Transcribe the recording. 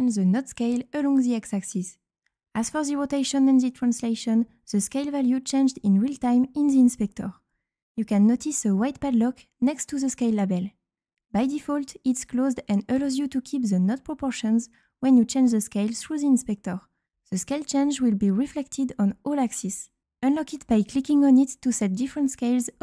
the knot scale along the x-axis. As for the rotation and the translation, the scale value changed in real time in the inspector. You can notice a white padlock next to the scale label. By default, it's closed and allows you to keep the knot proportions when you change the scale through the inspector. The scale change will be reflected on all axes. Unlock it by clicking on it to set different scales